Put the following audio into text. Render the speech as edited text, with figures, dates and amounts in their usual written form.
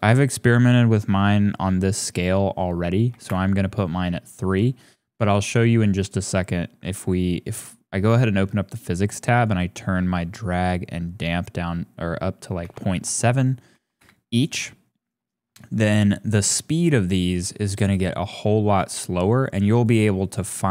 I've experimented with mine on this scale already, so I'm going to put mine at 3, but I'll show you in just a second if I go ahead and open up the physics tab and I turn my drag and damp down or up to like 0.7 each, then the speed of these is going to get a whole lot slower and you'll be able to find